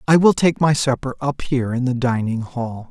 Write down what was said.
I will take my supper up here in the dining hall.